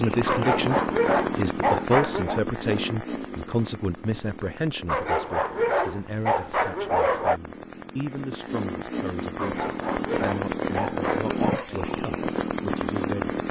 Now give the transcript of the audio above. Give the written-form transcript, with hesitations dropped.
of this conviction is that the false interpretation and consequent misapprehension of the gospel is an error of such extent. Even the strongest current of reason cannot connect to a cup which is already